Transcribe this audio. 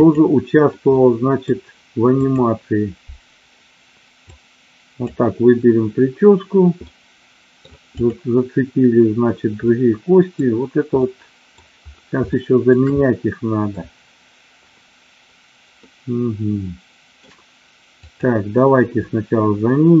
Тоже участвовал, значит, в анимации. Вот так выберем прическу. Зацепили, значит, другие кости. Вот это вот. Сейчас еще заменять их надо. Угу. Так, давайте сначала заменим.